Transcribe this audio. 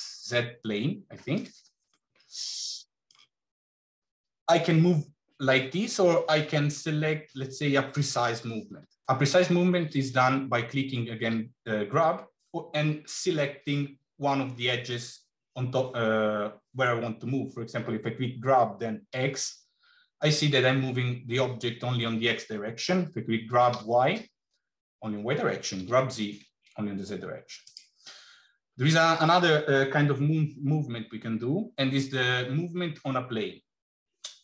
z-plane, I think. I can move like this, or I can select, let's say, a precise movement. A precise movement is done by clicking again, grab, and selecting one of the edges on top where I want to move. For example, if I click grab, then X, I see that I'm moving the object only on the X direction. If I click grab Y, only in Y direction, grab Z, only in the Z direction. There is another kind of movement we can do, and is the movement on a plane.